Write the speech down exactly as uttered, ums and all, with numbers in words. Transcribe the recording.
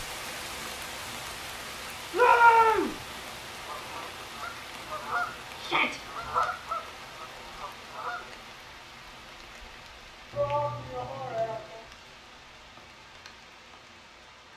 No! Shit!